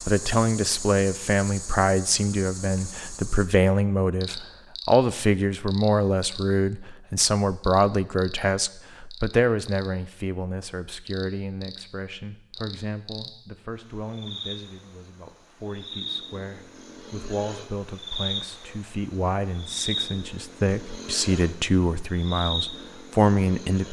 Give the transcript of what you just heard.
But a telling display of family pride seemed to have been the prevailing motive. All the figures were more or less rude, and some were broadly grotesque, but there was never any feebleness or obscurity in the expression. For example, the first dwelling we visited was about 40 feet square, with walls built of planks 2 feet wide and 6 inches thick, seated 2 or 3 miles, forming an independent